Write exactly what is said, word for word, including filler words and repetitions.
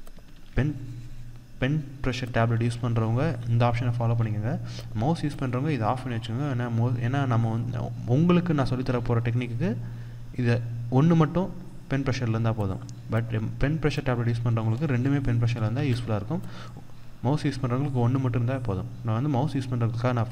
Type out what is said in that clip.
Pen pen pressure tablet use பண்ணுறவங்க இந்த ஆப்ஷனை ஃபாலோ பண்ணிக்கோங்க. மவுஸ் யூஸ் பண்ணுறவங்க இதை ஆஃப் பண்ணி வச்சுக்கோங்க. ஏன்னா மோ ஏன்னா நம்ம வந்து உங்களுக்கு நான் சொல்லித்தர போகிற டெக்னிக்கு இதை ஒன்று மட்டும் பென் ப்ரெஷரில் இருந்தால் போதும். But pen pressure tablet use பண்ணுறவங்களுக்கு ரெண்டுமே பென் ப்ரெஷரில் இருந்தால் யூஸ்ஃபுல்லாக இருக்கும். மவுஸ் யூஸ் பண்ணுறவங்களுக்கு ஒன்று மட்டும் இருந்தால் போதும். நான் வந்து மவுஸ் யூஸ் பண்ணுறதுக்காக நான்